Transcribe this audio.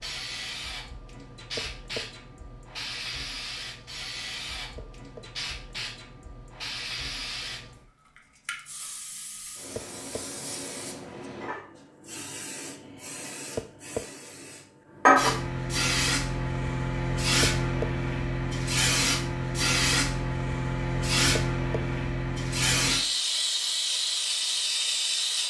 (no speech)